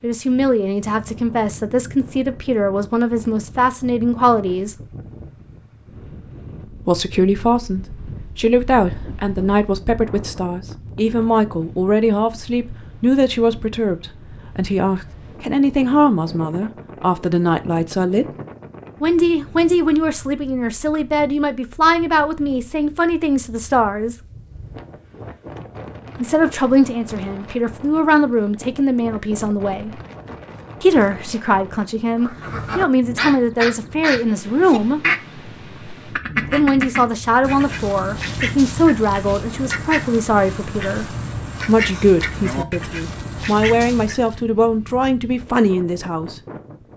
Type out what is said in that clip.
It was humiliating to have to confess that this conceit of Peter was one of his most fascinating qualities. Was securely fastened. She looked out, and the night was peppered with stars. Even Michael, already half asleep, knew that she was perturbed, and he asked, "Can anything harm us, Mother, after the night lights are lit?" Wendy, when you are sleeping in your silly bed, you might be flying about with me, saying funny things to the stars." Instead of troubling to answer him, Peter flew around the room, taking the mantelpiece on the way. "Peter," she cried, clenching him, "you don't mean to tell me that there is a fairy in this room?" Then Wendy saw the shadow on the floor, looking so draggled, and she was frightfully sorry for Peter. "Much good," he said bitterly. "My wearing myself to the bone trying to be funny in this house."